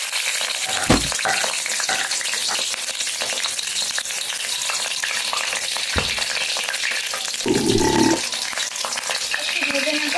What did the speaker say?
(no speech)